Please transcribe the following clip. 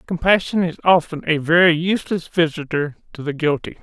Compassion is often a very useless visitor to the guilty.